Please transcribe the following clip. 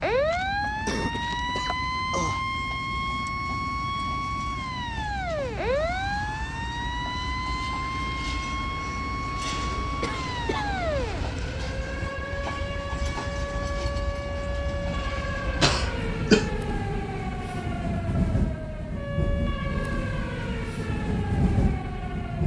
(no speech)